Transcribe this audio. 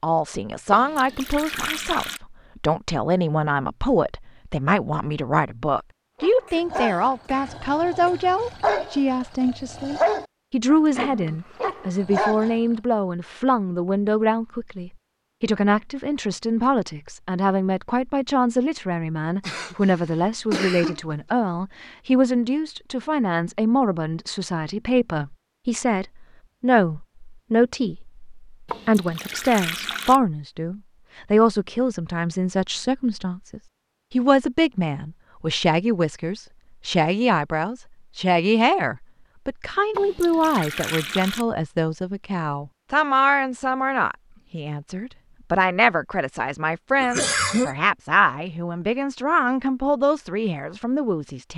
I'll sing a song I composed myself. Don't tell anyone I'm a poet. They might want me to write a book." "Do you think they are all fast colors, Ojo?" she asked anxiously. He drew his head in, as if before an aimed blow, and flung the window down quickly. He took an active interest in politics, and having met quite by chance a literary man, who nevertheless was related to an earl, he was induced to finance a moribund society paper. He said, "No tea," and went upstairs. Foreigners do. They also kill sometimes in such circumstances. He was a big man, with shaggy whiskers, shaggy eyebrows, shaggy hair, but kindly blue eyes that were gentle as those of a cow. "Some are and some are not," he answered. "But I never criticize my friends. Perhaps I, who am big and strong, can pull those 3 hairs from the Woozy's tail."